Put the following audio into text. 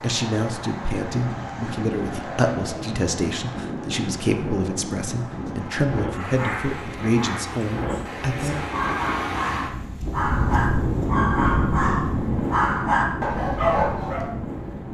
as she now stood panting, looking at her with the utmost detestation that she was capable of expressing, and trembling from head to foot with rage and scorn, I thought,